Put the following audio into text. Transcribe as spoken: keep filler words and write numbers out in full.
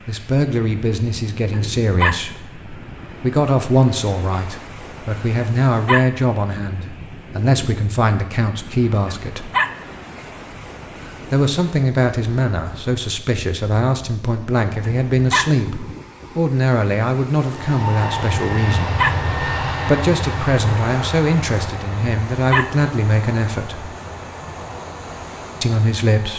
This burglary business is getting serious. We got off once all right, but we have now a rare job on hand, unless we can find the Count's key basket. There was something about his manner so suspicious that I asked him point blank if he had been asleep. Ordinarily I would not have come without special reason, but just at present I am so interested in him that I would gladly make an effort. On his lips,